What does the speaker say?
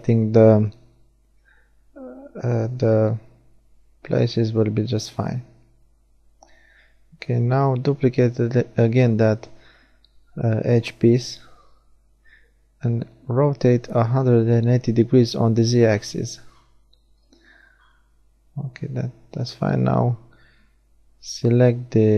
think the places will be just fine. Okay, now duplicate again that edge piece and rotate 180 degrees on the z-axis. Okay, that's fine. Now select the